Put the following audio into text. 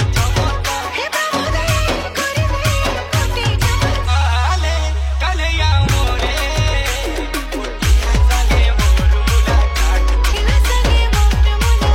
(no speech)